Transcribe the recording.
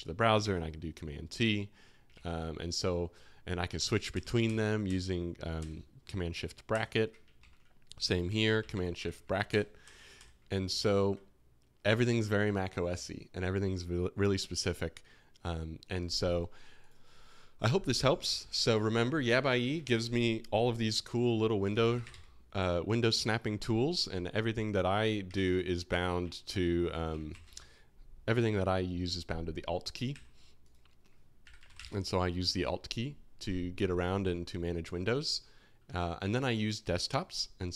to the browser, and I can do Command-T. And I can switch between them using Command-Shift bracket. Same here, Command-Shift bracket. And so everything's very Mac OS-y, and everything's really specific. And so I hope this helps. So remember, YabIE gives me all of these cool little window snapping tools, and everything that I do is bound to everything that I use is bound to the Alt key. And so I use the Alt key to get around and to manage windows. And then I use desktops. And